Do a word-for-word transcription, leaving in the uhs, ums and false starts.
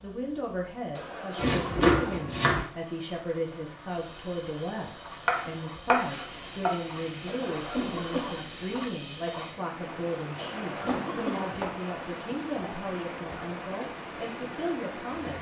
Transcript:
The wind overhead hushed his whistling as he shepherded his clouds toward the west, and the clouds stood in mid-blue and listened dreaming like a flock of golden sheep. "So now give me up the kingdom, Pelias, my uncle, and fulfill your promise